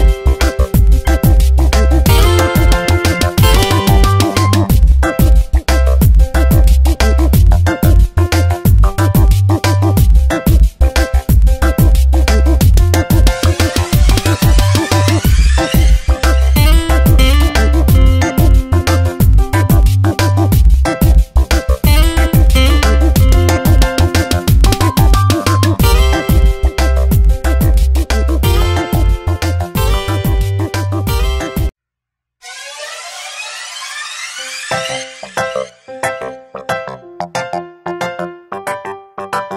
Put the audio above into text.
(no speech)